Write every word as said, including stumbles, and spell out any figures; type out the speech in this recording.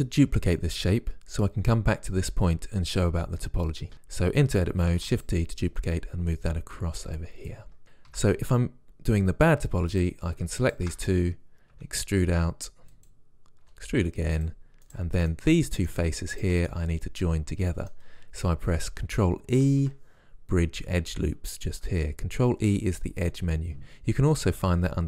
to duplicate this shape so I can come back to this point and show about the topology. So into edit mode, Shift D to duplicate and move that across over here. So if I'm doing the bad topology, I can select these two, extrude out, extrude again, and then these two faces here I need to join together. So I press Control E, Bridge Edge Loops just here. Control E is the edge menu. You can also find that under